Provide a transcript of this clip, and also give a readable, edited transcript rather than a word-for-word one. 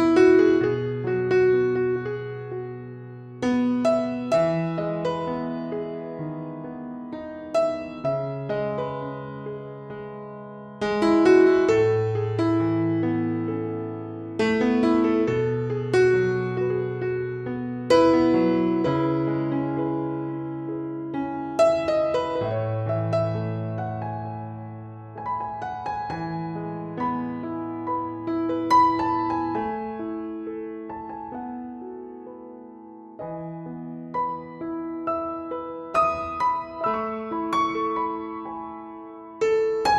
(no speech)